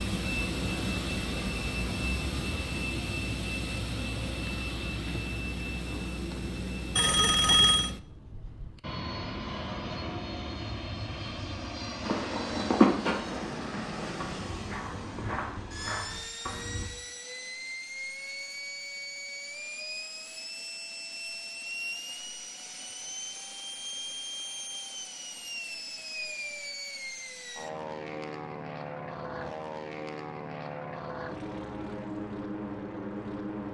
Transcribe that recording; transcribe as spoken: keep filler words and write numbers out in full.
(no speech)